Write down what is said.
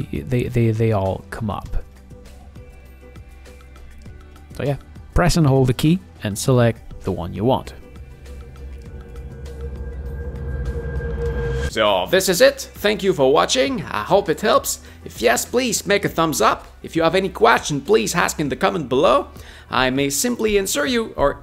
they all come up. So yeah, press and hold the key and select the one you want. So this is it. Thank you for watching. I hope it helps. If yes, please make a thumbs up. If you have any question, please ask in the comment below. I may simply answer you or